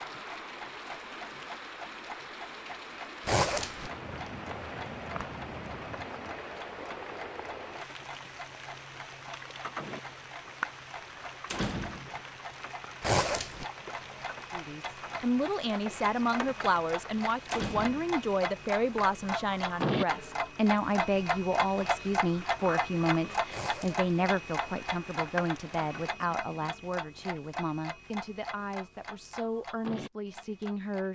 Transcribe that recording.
And little Annie sat among her flowers and watched with wondering joy the fairy blossom shining on her breast. And now I beg you will all excuse me for a few moments, as they never feel quite comfortable going to bed without a last word or two with Mama. Into the eyes that were so earnestly seeking hers,